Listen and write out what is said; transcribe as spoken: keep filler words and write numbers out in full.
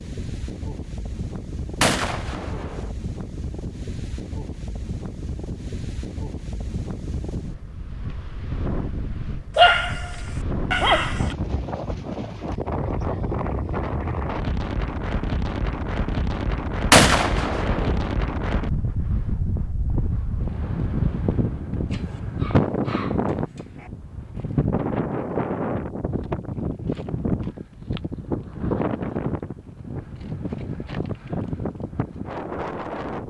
(no speech)